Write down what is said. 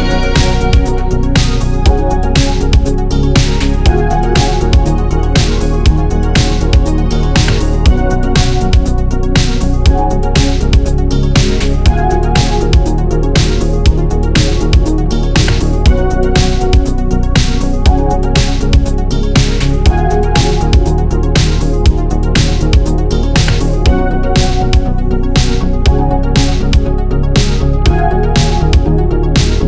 (no speech)